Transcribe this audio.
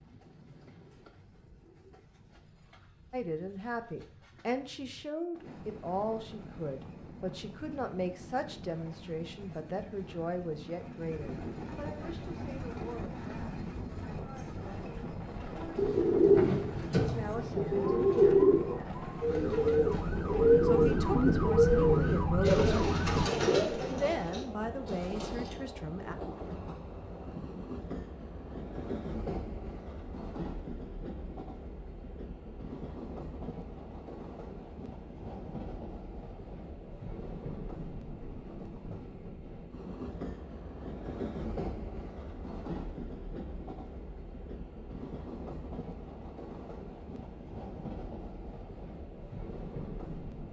Excited and happy, and she showed it all she could, but she could not make such demonstration but that her joy was yet greater. But I wish to say the world that it's now a Sunday dinner. So he took his horse meekly and rode to it. And then by the way Sir Tristram